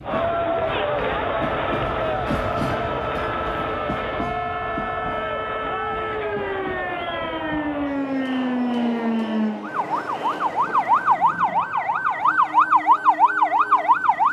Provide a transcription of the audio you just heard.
(no speech)